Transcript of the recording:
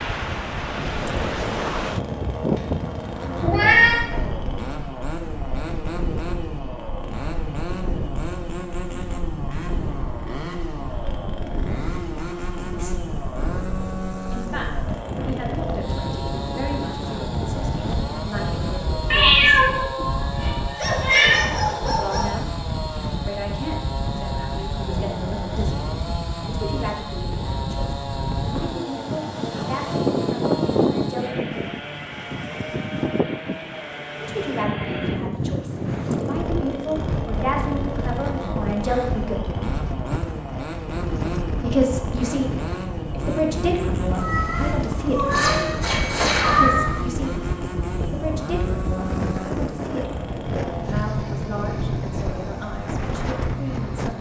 In fact, he had looked at her, very much interested, admiring her look curiously. "Well, no, I'm afraid I can't," said Matthew, who was getting a little dizzy. "But you haven't given me any choice. Would it be difficult if Daphne didn't come with me, Angelica?" "Which would you rather be if you had the choice? Fine and beautiful, or dazzlingly clever, or angelically good?" "Because, you see, if the bridge did crumple, I'd want to see it crumple. Because, you see, if the bridge did crumple, I'd want to see it." Her mouth was large, and so were her eyes, which looked green and sunny.